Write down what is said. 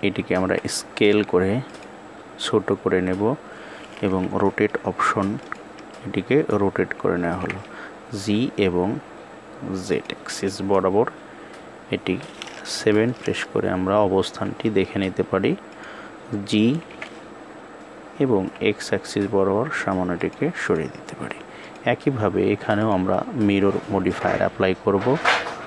এটিকে আমরা স্কেল করে ছোট করে নেব এবং রোটেট অপশন এটিকে রোটেট করে নেওয়া হলো জি এবং জেড অ্যাক্সিস বরাবর এটি 7 প্রেস করে আমরা অবস্থানটি দেখে নিতে পারি জি এবং এক্স অ্যাক্সিস বরাবর সামনেটিকে সরিয়ে দিতে পারি। একইভাবে এখানেও আমরা মিরর মডিফায়ার অ্যাপ্লাই করব।